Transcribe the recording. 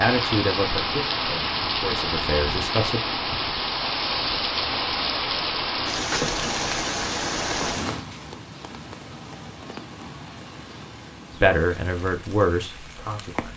attitude of a course of affairs, especially. Better and avert worse consequences.